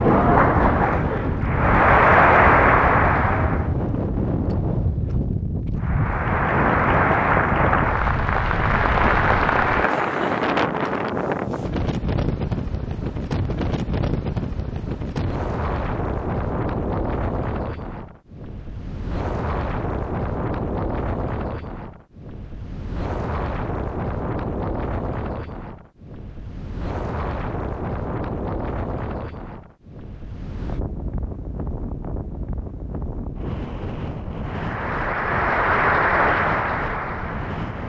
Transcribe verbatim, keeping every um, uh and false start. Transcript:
(no speech)